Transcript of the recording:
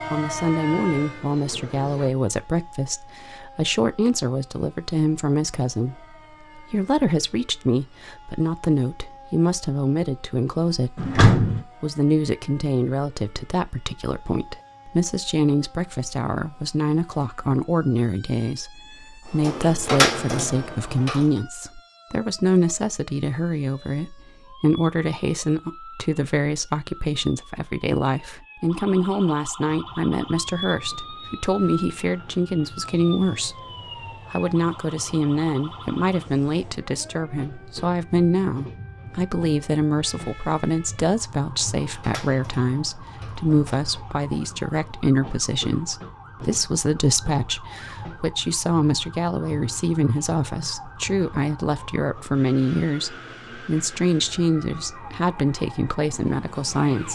On the Sunday morning, while Mr. Galloway was at breakfast, a short answer was delivered to him from his cousin. "Your letter has reached me, but not the note. You must have omitted to enclose it," was the news it contained relative to that particular point. Mrs. Channing's breakfast hour was 9 o'clock on ordinary days, made thus late for the sake of convenience. There was no necessity to hurry over it, in order to hasten to the various occupations of everyday life. In coming home last night, I met Mr. Hurst, who told me he feared Jenkins was getting worse. I would not go to see him then. It might have been late to disturb him, so I have been now. I believe that a merciful providence does vouchsafe at rare times to move us by these direct interpositions. This was the dispatch which you saw Mr. Galloway receive in his office. True, I had left Europe for many years, and strange changes had been taking place in medical science.